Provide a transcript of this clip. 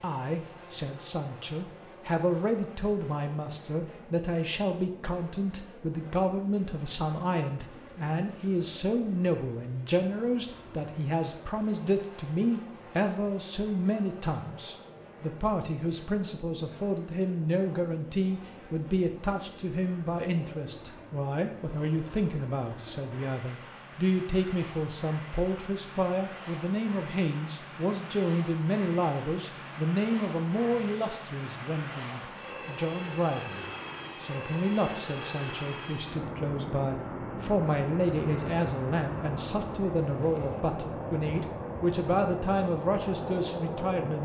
"I," said Sancho, "have already told my master that I shall be content with the government of some island, and he is so noble and generous that he has promised it to me ever so many times. The party whose principles afforded him no guarantee would be attached to him by interest." "Why, what are you thinking about?" said the other. "Do you take me for some paltry squire? With the name of Haines was joined in many libels the name of a more illustrious renegade, John Dryden." "Certainly not," said Sancho, who stood close by, "for my lady is as a lamb and softer than a roll of butter. We need, which about the time of Rochester's retirement